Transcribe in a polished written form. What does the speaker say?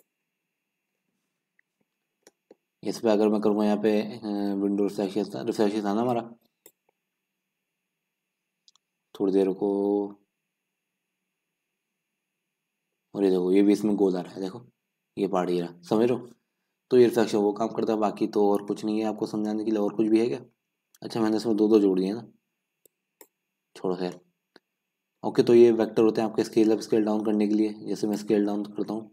इस पर अगर मैं करूँगा यहाँ पे विंडो रिफ्रेश था ना हमारा, थोड़ी देर को, और ये देखो ये भी इसमें गोल आ रहा है, देखो ये पार्ट ही रहा, समझ रहे हो। तो ये रिफ्लेक्शन वो काम करता है, बाकी तो और कुछ नहीं है आपको समझाने के लिए। और कुछ भी है क्या? अच्छा मैंने इसमें 2 जोड़ दिए ना, छोड़ो खैर। ओके, तो ये वेक्टर होते हैं आपके स्केल अप स्केल डाउन करने के लिए। जैसे मैं स्केल डाउन करता हूँ,